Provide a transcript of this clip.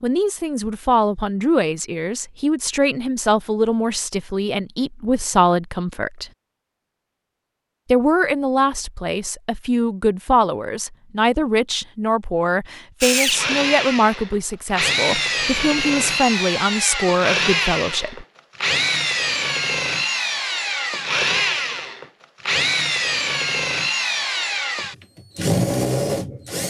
When these things would fall upon Drouet's ears, he would straighten himself a little more stiffly and eat with solid comfort. There were, in the last place, a few good followers, neither rich nor poor, famous nor yet remarkably successful, with whom he was friendly on the score of good fellowship.